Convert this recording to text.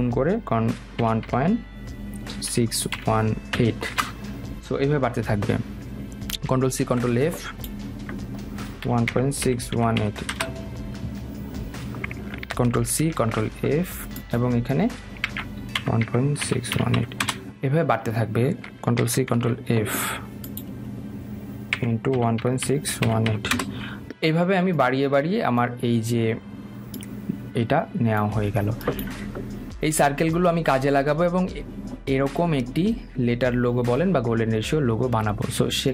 করে কারণ 1.618 সো এইভাবে বাড়তে থাকবে control C control F 1.618 control C control F এবং এখানে 1.618 এভাবে বাড়তে থাকবে control C control F into 1.618 এইভাবে আমি বাড়িয়ে বাড়িয়ে আমার এই যে এটা নেওয়া হয়ে গেল এই সার্কেলগুলো আমি কাজে লাগাবো এবং এরকম একটি লেটার লোগো বলেন বা গোল্ডেন রেশিও লোগো বানাবো সো